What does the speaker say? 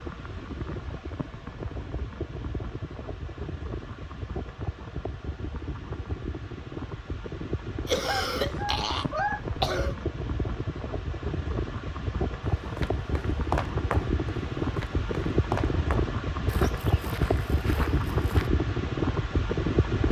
(no speech)